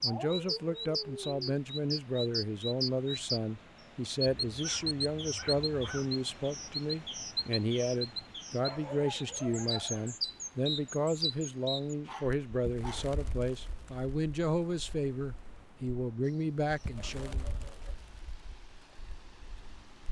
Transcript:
When Joseph looked up and saw Benjamin his brother, his own mother's son, he said, "Is this your youngest brother of whom you spoke to me?" And he added, "God be gracious to you, my son." Then because of his longing for his brother, he sought a place. "If I win Jehovah's favor, he will bring me back and show me."